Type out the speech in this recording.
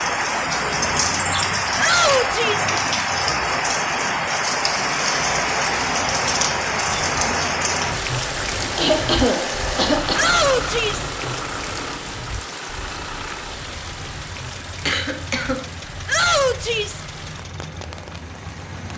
Oh, Jesus! Oh, Jesus! Oh, Jesus!